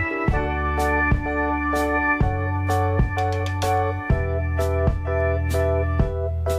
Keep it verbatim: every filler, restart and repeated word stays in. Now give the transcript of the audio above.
(no speech)